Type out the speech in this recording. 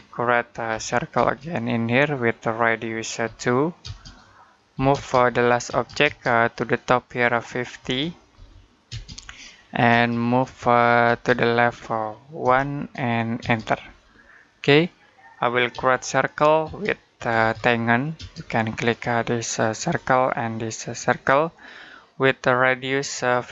create a circle again in here with the radius 2. Move the last object to the top here 50. And move to the left 1 and enter. Okay, I will create circle with tangent. You can click this circle and this circle with the radius